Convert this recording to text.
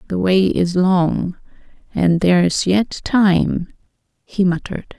The way is long, and there's yet time, he muttered.